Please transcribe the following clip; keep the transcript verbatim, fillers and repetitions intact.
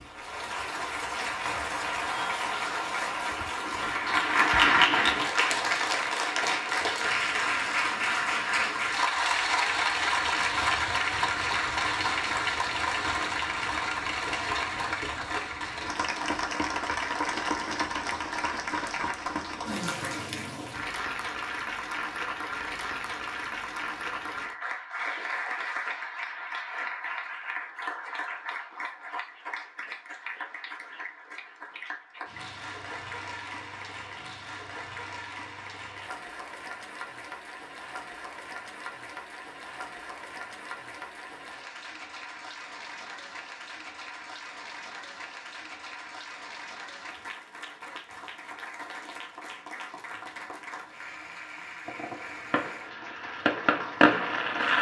(no speech)